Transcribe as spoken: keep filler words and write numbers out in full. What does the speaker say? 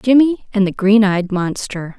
Jimmy and the Green-Eyed Monster.